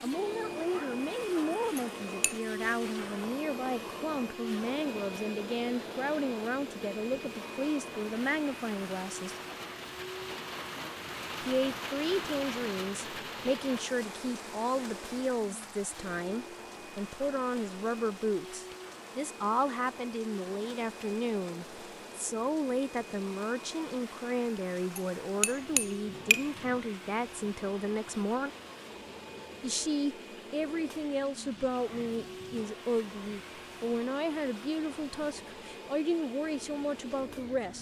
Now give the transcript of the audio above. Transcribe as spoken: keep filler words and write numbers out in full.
A moment later, many more monkeys appeared out of a nearby clump of mangroves and began crowding around to get a look at the fleas through the magnifying glasses. He ate three tangerines, making sure to keep all the peels this time, and put on his rubber boots. This all happened in the late afternoon, so late that the merchant in Cranberry who had ordered the weed didn't count his debts until the next morning. You see, everything else about me is ugly, but when I had a beautiful tusk, I didn't worry so much about the rest.